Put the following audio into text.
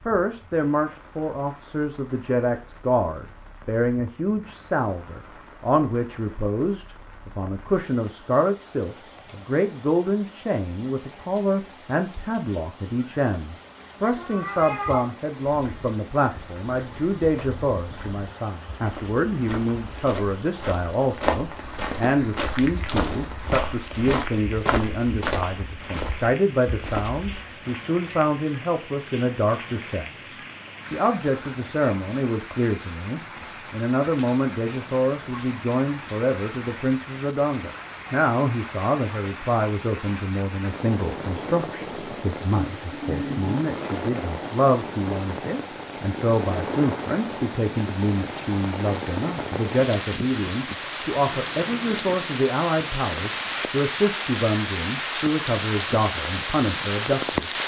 First, there marched 4 officers of the Jedak's guard, bearing a huge salver, on which reposed, upon a cushion of scarlet silk, a great golden chain with a collar and padlock at each end. Thrusting Sabzan headlong from the platform, I drew Dejaforos to my side. Afterward, he removed cover of this style also, and with steel tool cut the steel finger from the underside of the chain. Guided by the sound, we soon found him helpless in a dark recess. The object of the ceremony was clear to me. In another moment, Dejaforos would be joined forever to the Princess Odonga. Now he saw that her reply was open to more than a single construction. It might, of course, mean that she did not love Tuanche, and so by inference be taken to mean that she loved her not. The Jedak obedience to offer every resource of the Allied powers to assist Tuvanjin to recover his daughter and punish her abductors.